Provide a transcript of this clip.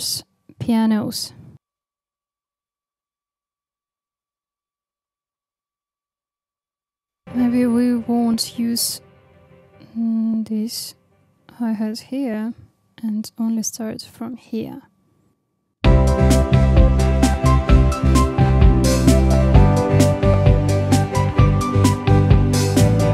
harps, pianos. Maybe we won't use this hi-hat here and only start from here.